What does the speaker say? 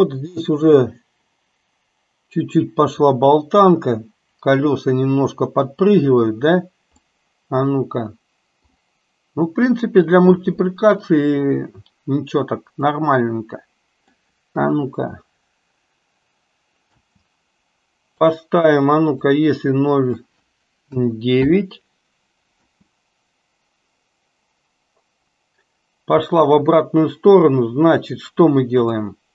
Вот здесь уже чуть-чуть пошла болтанка. Колеса немножко подпрыгивают, да? А ну-ка. Ну, в принципе, для мультипликации ничего так, нормальненько. А ну-ка. Поставим, а ну-ка, если 0,9. Пошла в обратную сторону, значит, что мы делаем?